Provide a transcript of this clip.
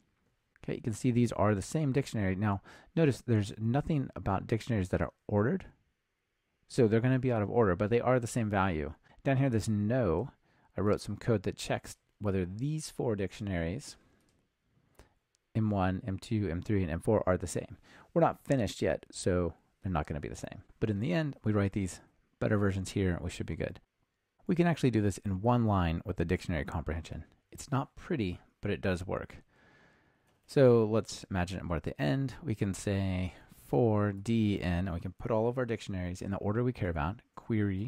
Okay, you can see these are the same dictionary. Now, notice there's nothing about dictionaries that are ordered. So they're going to be out of order, but they are the same value. Down here, this no, I wrote some code that checks whether these 4 dictionaries, M1, M2, M3, and M4 are the same. We're not finished yet, so they're not going to be the same. But in the end, we write these better versions here, we should be good. We can actually do this in one line with the dictionary comprehension. It's not pretty, but it does work. So let's imagine it more at the end. We can say for DN, and we can put all of our dictionaries in the order we care about, query